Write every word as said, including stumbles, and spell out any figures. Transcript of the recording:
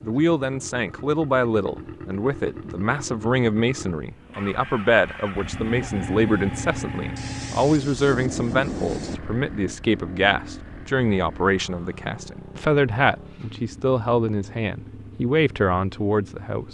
The wheel then sank little by little, and with it the massive ring of masonry, on the upper bed of which the masons labored incessantly, always reserving some vent holes to permit the escape of gas during the operation of the casting. The feathered hat, which he still held in his hand, he waved her on towards the house.